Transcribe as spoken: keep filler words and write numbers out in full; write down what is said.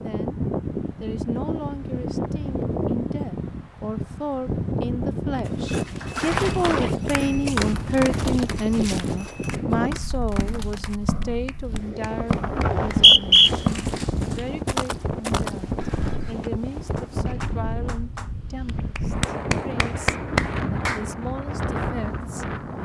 then there is no longer a sting in death or thorn in the flesh, capable of paining or hurting anymore. My soul was in a state of entire resignation, very great anxiety, in the midst of such violent tempests, brings the smallest effects